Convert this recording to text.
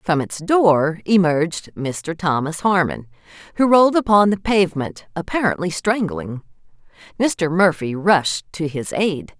From its door emerged Mr. Thomas Harmon, who rolled upon the pavement, apparently strangling. Mr. Murphy rushed to his aid.